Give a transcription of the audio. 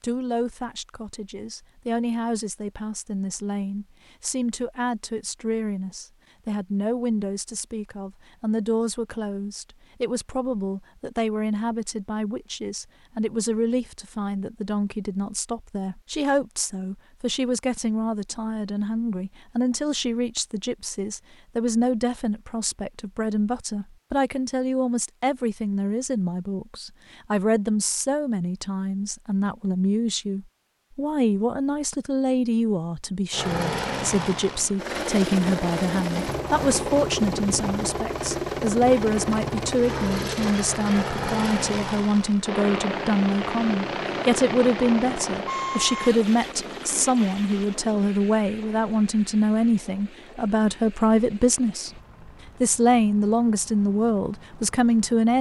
2 low-thatched cottages, the only houses they passed in this lane, seemed to add to its dreariness. They had no windows to speak of, and the doors were closed. It was probable that they were inhabited by witches, and it was a relief to find that the donkey did not stop there. She hoped so, for she was getting rather tired and hungry, and until she reached the gypsies, there was no definite prospect of bread and butter. But I can tell you almost everything there is in my books. I've read them so many times, and that will amuse you. Why, what a nice little lady you are, to be sure, said the gypsy, taking her by the hand. That was fortunate in some respects, as labourers might be too ignorant to understand the propriety of her wanting to go to Dunlow Common. Yet it would have been better if she could have met someone who would tell her the way without wanting to know anything about her private business. This lane, the longest in the world, was coming to an end.